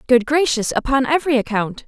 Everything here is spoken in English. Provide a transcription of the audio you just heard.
Good gracious, upon every account.